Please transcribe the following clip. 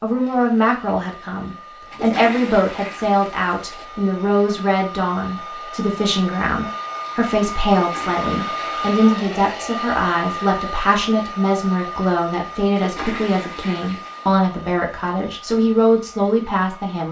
A rumor of mackerel had come, and every boat had sailed out in the rose-red dawn to the fishing ground. Her face paled slightly, and into the depths of her eyes leapt a passionate, mesmeric glow that faded as quickly as it came, falling at the Barrett cottage. So he rowed slowly past the hamlet